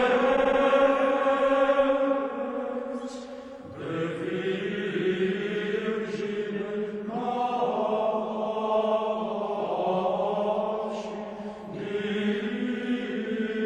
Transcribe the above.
(no speech)